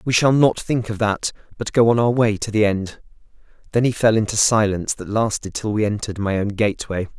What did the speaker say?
We shall not think of that, but go on our way to the end." Then he fell into silence that lasted till we entered my own gateway.